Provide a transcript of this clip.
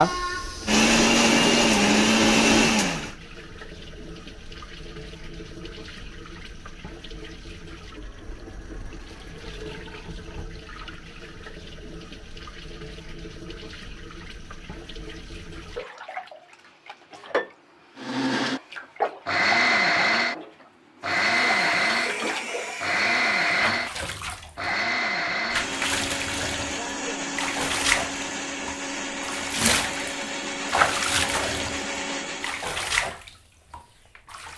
(no speech)